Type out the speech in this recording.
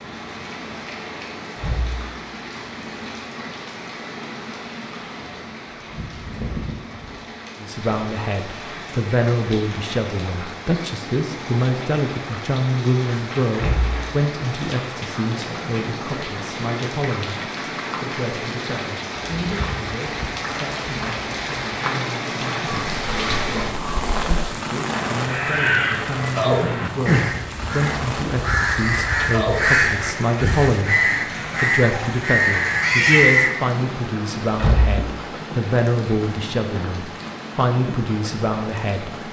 Around the head, the venerable dishevelled duchesses, the most delicate and charming women in the world, went into ecstasy and serenaded couples like the following. The dress of the feathers. In addition to this, such marks of hospitality and duchesses, the most delicate and charming women in the world, went into ecstasy and serenaded couples like the following. The dress to the feathers. The ears finely produced around the head, the venerable dishevelled finally produced around the head,